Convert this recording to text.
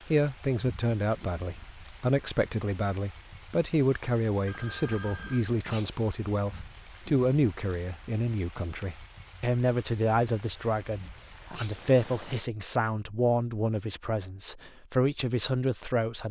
Here things had turned out badly, unexpectedly badly, but he would carry away considerable easily transported wealth to a new career in a new country. Came never to the eyes of this dragon, and a fearful hissing sound warned one of his presence, for each of his 100 throats had